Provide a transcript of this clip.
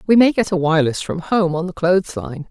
We may get a wireless from home on the clothesline.